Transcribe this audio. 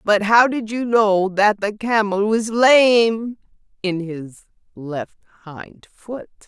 But how did you know that the camel was lame in his left hind foot?